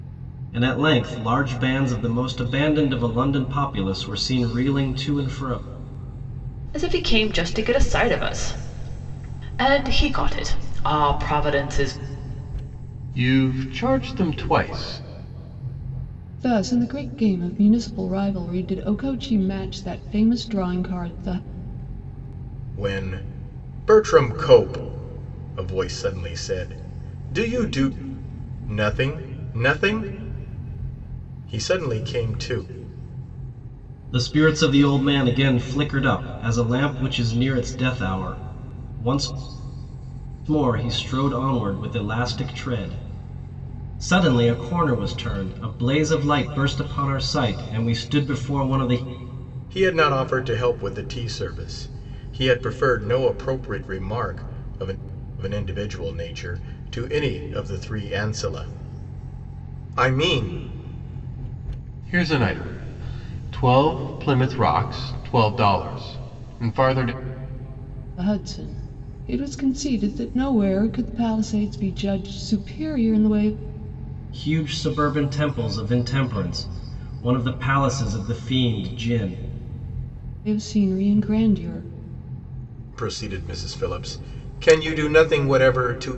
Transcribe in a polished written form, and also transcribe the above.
and at length large bands of the most abandoned of a London populace were seen reeling to and fro. As if he came just to get a sight of us. And he got it. Ah, Providence is... You've charged them twice. Thus, in the great game of municipal rivalry, did Okochi match that famous drawing card, the... When Bertram Cope, a voice suddenly said, do you do... nothing? Nothing? He suddenly came to. The spirits of the old man again flickered up, as a lamp which is near its death hour. Once more he strode onward with elastic tread. Suddenly a corner was turned, a blaze of light burst upon our sight, and we stood before one of the... He had not offered to help with the tea service. He had preferred no appropriate remark of an individual nature to any of the three ancilla. I mean... Here's an item. 12 Plymouth Rocks, $12. And farther to... The Hudson. It was conceded that nowhere could the Palisades be judged superior in the way of... Huge suburban temples of intemperance, one of the palaces of the fiend Jinn. Of scenery and grandeur, proceeded Mrs. Phillips. Can you do nothing whatever to